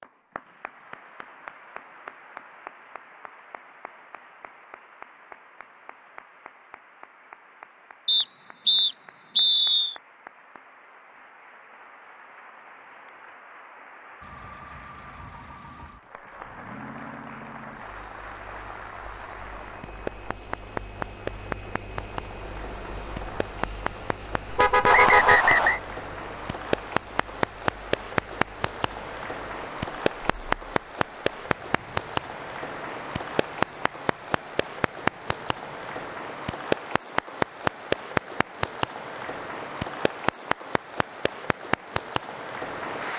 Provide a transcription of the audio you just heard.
(no speech)